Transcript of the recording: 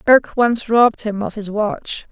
Urk once robbed him of his watch.